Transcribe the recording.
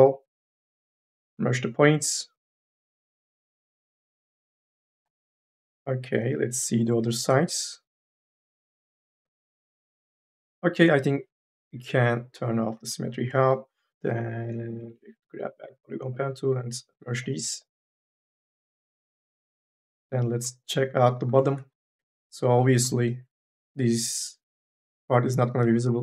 Merge the points. Okay, let's see the other sides. Okay, I think we can turn off the symmetry hub. Then grab back polygon pen tool and merge these. Then let's check out the bottom. So obviously this part is not going to be visible.